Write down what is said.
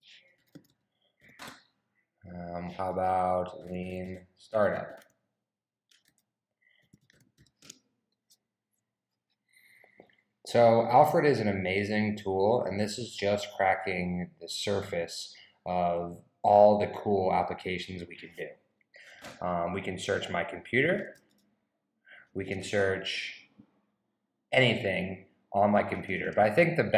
How about lean startup? So Alfred is an amazing tool, and this is just cracking the surface of all the cool applications we can do. We can search my computer. We can search anything on my computer. But I think the